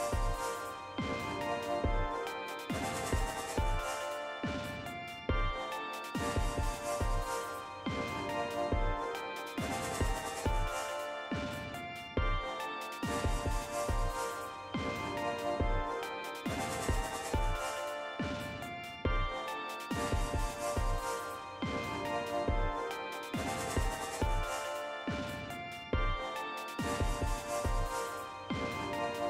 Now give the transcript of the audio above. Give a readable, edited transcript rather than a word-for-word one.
(no speech)